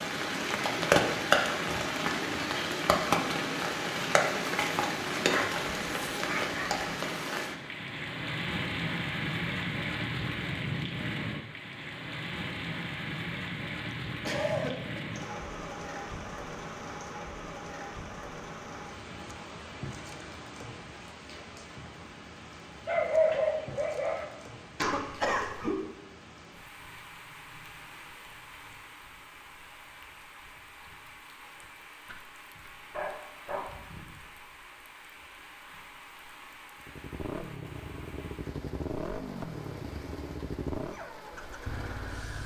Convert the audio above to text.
(no speech)